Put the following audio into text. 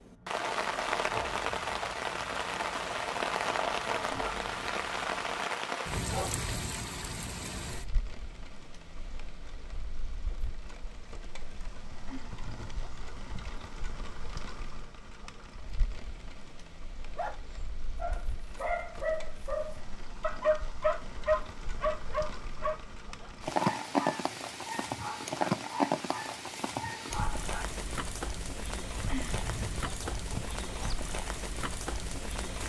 (no speech)